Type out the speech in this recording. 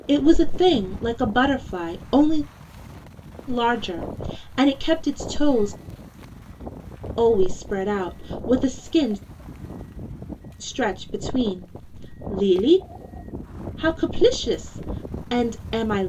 It was a thing like a butterfly, only larger, and it kept its toes always spread out, with the skin stretched between. Really? How capricious! And am I